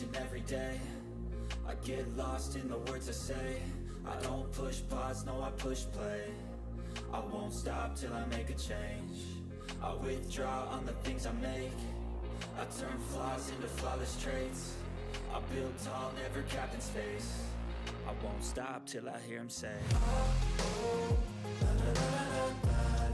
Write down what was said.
every day. I get lost in the words I say. I don't push pause, no I push play. I won't stop till I make a change. I withdraw on the things I make. I turn flaws into flawless traits. I build tall, never capped in space. I won't stop till I hear him say, oh, oh, la, la, la, la, la.